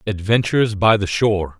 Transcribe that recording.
Adventures by the Shore.